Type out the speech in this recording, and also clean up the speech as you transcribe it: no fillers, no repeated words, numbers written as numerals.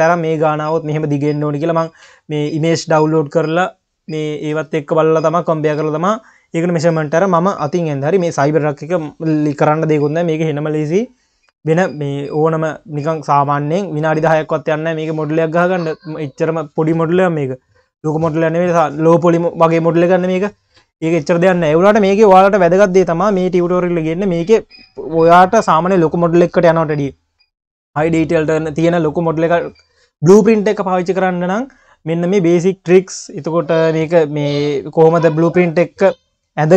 අර මේ ගානාවොත් මෙහෙම දිගෙන්න ඕනේ කියලා මම මේ ඉමේජ් ඩවුන්ලෝඩ් කරලා මේ ඒවත් එක්ක බලලා තමයි කම්පෙයාර් කරලා තමයි ඒකට මෙෂර්මන්ට් අර මම අතින් එන්න හරි මේ සයිබර් ට්‍රක් එක කරන්න දෙයක්වත් නැහැ මේක හෙනම ලේසි වෙන මේ ඕනම නිකන් සාමාන්‍යයෙන් විනාඩි 10ක්වත් යන්නේ නැහැ මේක මොඩල් එකක් ගහගන්න එච්චරම පොඩි මොඩල් එකක් මේක ලොකු මොඩල් එකක් නෙවෙයි ලෝ පොලි වගේ මොඩල් එකක් නෙවෙයි මේක ඒක එච්චර දෙයක් නැහැ ඒ වුණාට මේකේ ඔයාලට වැදගත් දේ තමයි මේ ටියුටෝරියල් එකේ ගන්නේ මේකේ ඔයාට සාමාන්‍ය ලොකු මොඩල් එකකට යනවට වැඩිය high detail තියෙන ලොකු මොඩල් එක blueprint එක පාවිච්චි කරන්න නම් මෙන්න මේ basic tricks එතකොට මේක මේ කොහොමද blueprint එක